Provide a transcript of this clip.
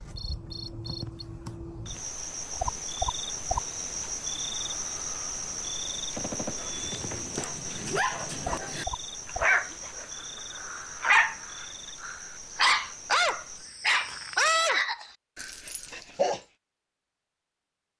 (no speech)